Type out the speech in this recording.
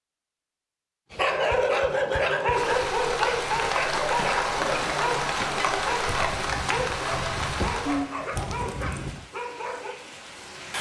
(no speech)